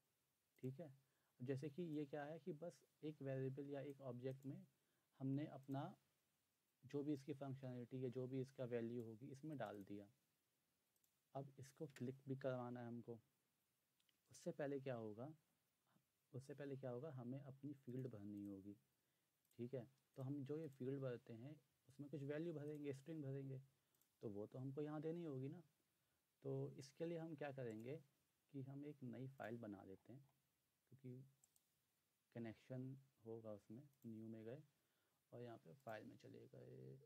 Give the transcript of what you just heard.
ठीक है। जैसे कि ये क्या है कि बस एक वेरिएबल या एक ऑब्जेक्ट में हमने अपना जो भी इसकी फंक्शनलिटी है, जो भी इसका वैल्यू होगी, इसमें डाल दिया। अब इसको क्लिक भी करवाना है हमको। उससे पहले क्या होगा, हमें अपनी फील्ड भरनी होगी। ठीक है, तो हम जो ये फील्ड भरते हैं उसमें कुछ वैल्यू भरेंगे, स्ट्रिंग भरेंगे, तो वो तो हमको यहाँ देनी होगी ना। तो इसके लिए हम क्या करेंगे कि हम एक नई फाइल बना लेते हैं, क्योंकि कनेक्शन होगा उसमें। न्यू में गए और यहाँ पे फाइल में चले गए,